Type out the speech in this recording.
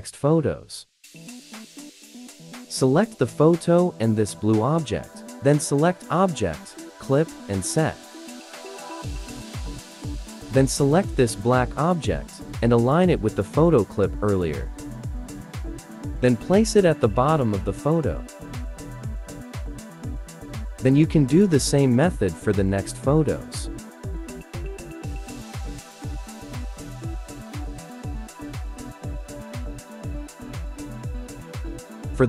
Next photos. Select the photo and this blue object, then select Object, Clip, and Set. Then select this black object, and align it with the photo clip earlier. Then place it at the bottom of the photo. Then you can do the same method for the next photos. For